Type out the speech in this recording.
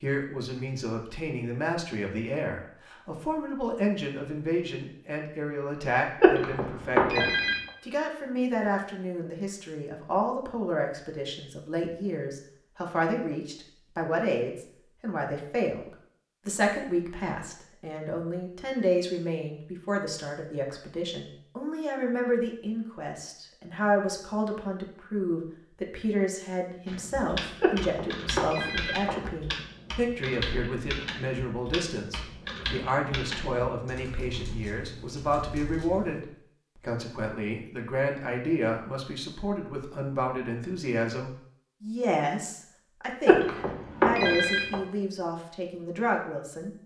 Here was a means of obtaining the mastery of the air, a formidable engine of invasion and aerial attack had been perfected. He got from me that afternoon the history of all the polar expeditions of late years, how far they reached, by what aids, and why they failed. The second week passed, and only 10 days remained before the start of the expedition. Only I remember the inquest and how I was called upon to prove that Peters had himself injected himself with atropine. Victory appeared within measurable distance. The arduous toil of many patient years was about to be rewarded. Consequently, the grand idea must be supported with unbounded enthusiasm. Yes, I think. That is, if he leaves off taking the drug, Wilson.